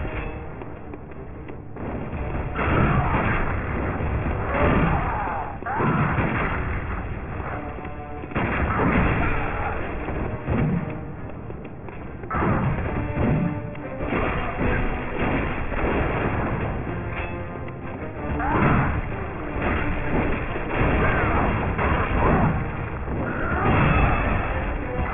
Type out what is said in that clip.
(no speech)